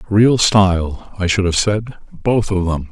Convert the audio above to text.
Real style, I should have said, both of them.